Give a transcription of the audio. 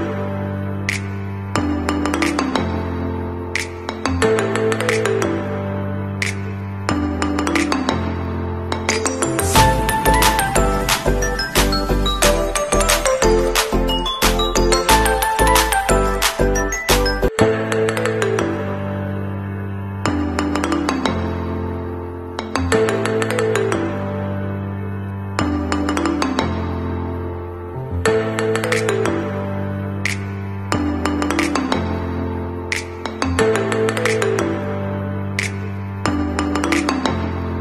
(no speech)